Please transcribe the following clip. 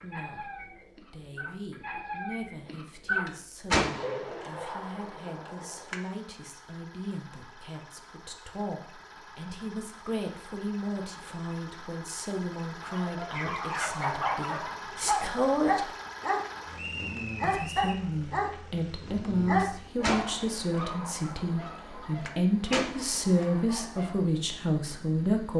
No, Davy never have teased so if he had had the slightest idea that cats could talk, and he was dreadfully mortified when Solomon cried out excitedly, "Scold!" of his family, and at last he reached a certain city and entered the service of a rich householder